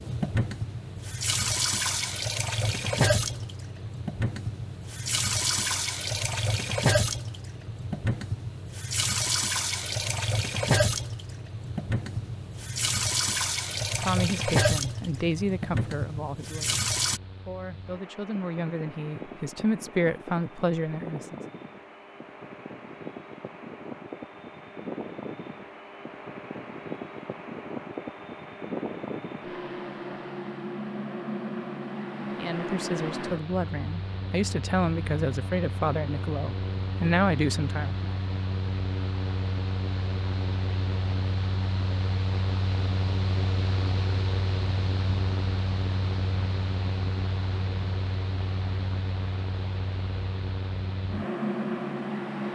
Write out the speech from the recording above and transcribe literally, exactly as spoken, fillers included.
Tommy his patron, and Daisy the comforter of all his lovers. For, though the children were younger than he, his timid spirit found pleasure in their innocence. Anne with her scissors till the blood ran. I used to tell him because I was afraid of Father Niccolo, and now I do sometimes.